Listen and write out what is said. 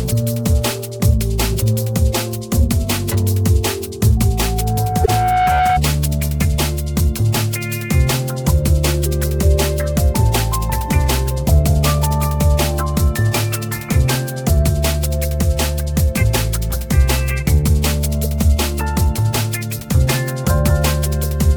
(no speech)